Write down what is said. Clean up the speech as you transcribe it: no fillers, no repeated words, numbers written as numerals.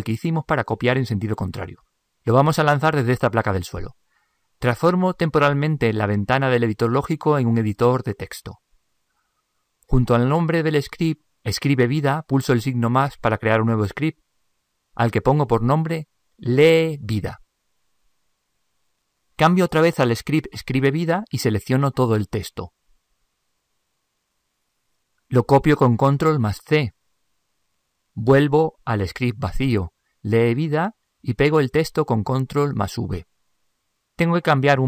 que hicimos para copiar en sentido contrario. Lo vamos a lanzar desde esta placa del suelo. Transformo temporalmente la ventana del editor lógico en un editor de texto. Junto al nombre del script, escribe vida, pulso el signo más para crear un nuevo script, al que pongo por nombre lee vida. Cambio otra vez al script escribe vida y selecciono todo el texto. Lo copio con control más C. Vuelvo al script vacío, lee vida y pego el texto con control más V. Tengo que cambiar un